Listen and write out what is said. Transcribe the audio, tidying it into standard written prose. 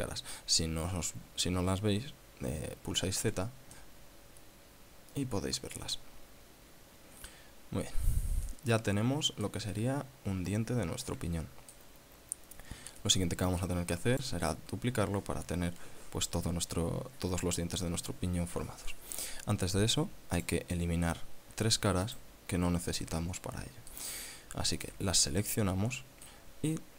Si no las veis, pulsáis Z y podéis verlas. Muy bien, ya tenemos lo que sería un diente de nuestro piñón. Lo siguiente que vamos a tener que hacer será duplicarlo para tener pues todos los dientes de nuestro piñón formados. Antes de eso hay que eliminar 3 caras que no necesitamos para ello. Así que las seleccionamos y